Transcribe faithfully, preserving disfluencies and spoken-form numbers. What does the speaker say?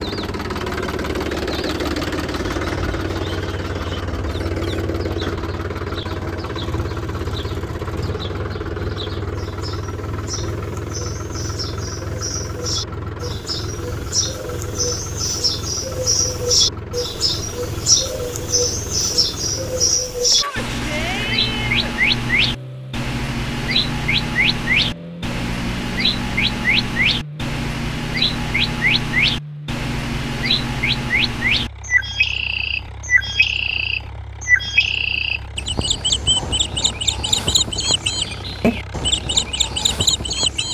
(no speech)